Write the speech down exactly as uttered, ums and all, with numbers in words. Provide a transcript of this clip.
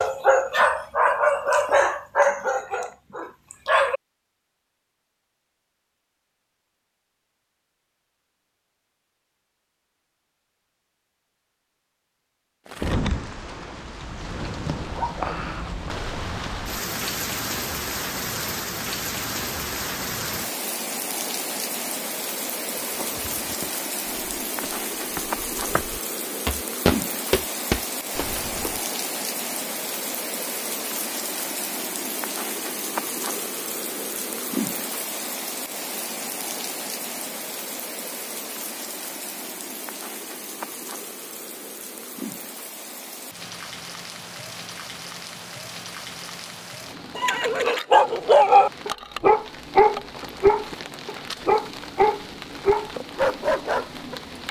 (no speech)